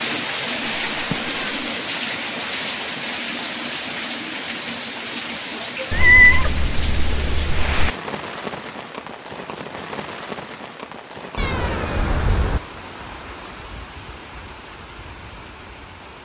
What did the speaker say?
(no speech)